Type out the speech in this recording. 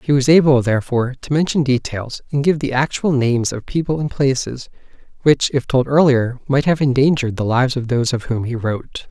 He was able, therefore, to mention details and give the actual names of people and places, which, if told earlier, might have endangered the lives of those of whom he wrote.